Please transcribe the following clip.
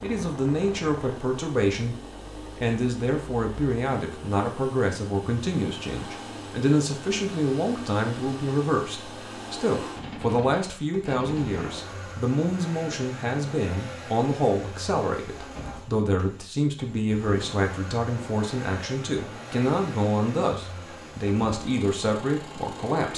It is of the nature of a perturbation and is therefore a periodic, not a progressive or continuous change, and in a sufficiently long time it will be reversed. Still, for the last few thousand years, the Moon's motion has been, on the whole, accelerated, though there seems to be a very slight retarding force in action too. It cannot go on thus. They must either separate or collapse.